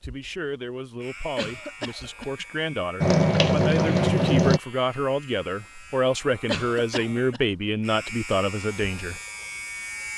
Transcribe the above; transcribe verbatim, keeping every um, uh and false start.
To be sure, there was little Polly, Missus Cork's granddaughter, but either Mister T-Bird forgot her altogether, or else reckoned her as a mere baby and not to be thought of as a danger.